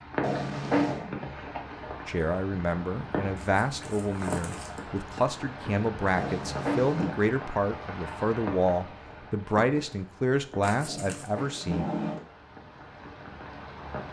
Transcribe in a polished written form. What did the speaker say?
Chair I remember, and a vast oval mirror with clustered candle brackets filled the greater part of the further wall, the brightest and clearest glass I've ever seen.